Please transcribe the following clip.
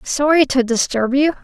Sorry to disturb you.